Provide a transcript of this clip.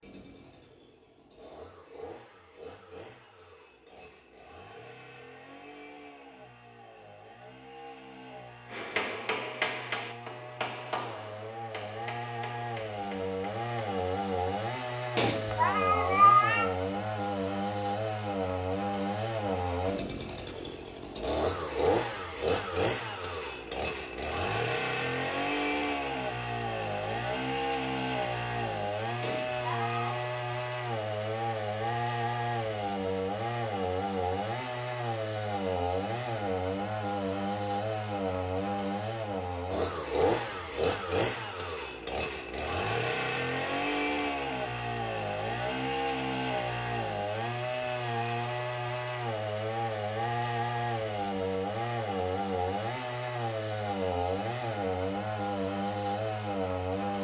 (no speech)